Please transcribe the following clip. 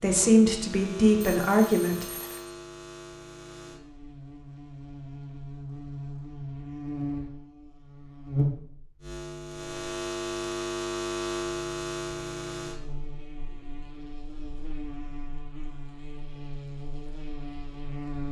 They seemed to be deep in argument.